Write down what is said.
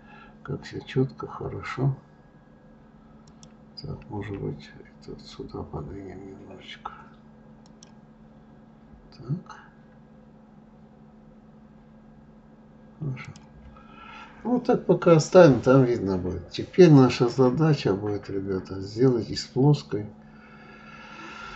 Как все четко, хорошо. Так, может быть, это сюда подвинем немножечко. Так. Хорошо. Вот так пока оставим, там видно будет. Теперь наша задача будет, ребята, сделать из плоской